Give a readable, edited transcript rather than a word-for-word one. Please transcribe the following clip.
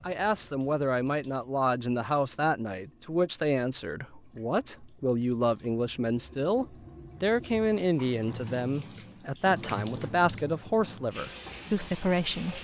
I asked them whether I might not lodge in the house that night, to which they answered, "What? Will you love Englishmen still?" There came an Indian to them at that time with a basket of horse liver. To separation.